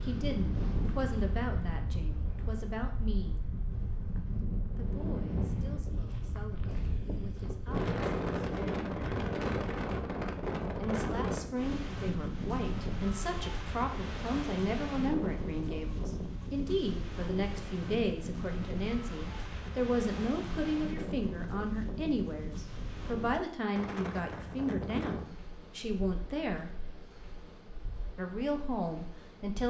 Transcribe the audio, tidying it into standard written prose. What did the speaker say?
"He didn't. 'Twasn't about that, Jamie. 'Twas about me." The boy still spoke sullenly, with his eyes staring at him. "And this last spring they were white, and such a crop of plums I never remember at Green Gables. Indeed, for the next few days, according to Nancy, there wasn't no putting of your finger on her anywheres, for by the time you got your finger down she wa'n't there. A real home, until